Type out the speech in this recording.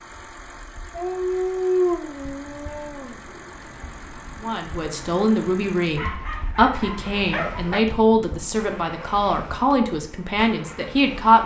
One who had stolen the ruby ring. Up he came and laid hold of the servant by the collar, calling to his companions that he had caught